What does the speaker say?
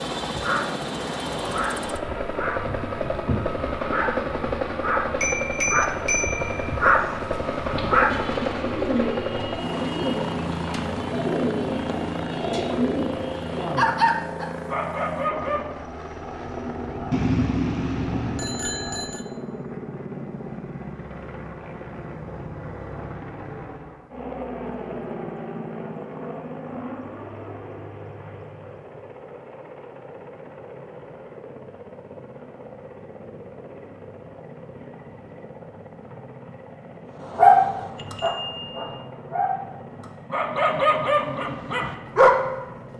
(no speech)